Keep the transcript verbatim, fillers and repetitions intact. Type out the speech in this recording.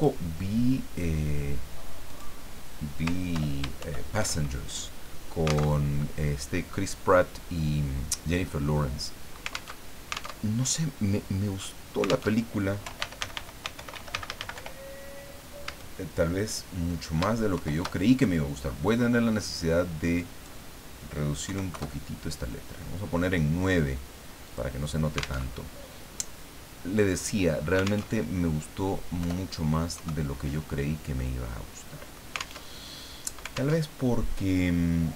B, eh, B eh, Passengers con este Chris Pratt y Jennifer Lawrence. No sé, me, me gustó la película, eh, tal vez mucho más de lo que yo creí que me iba a gustar. Voy a tener la necesidad de reducir un poquitito esta letra. Vamos a poner en nueve para que no se note tanto. Le decía, realmente me gustó mucho más de lo que yo creí que me iba a gustar. Tal vez porque